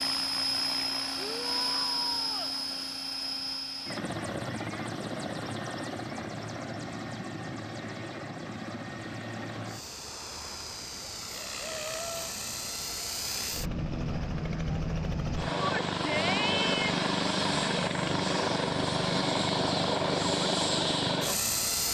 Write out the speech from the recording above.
(no speech)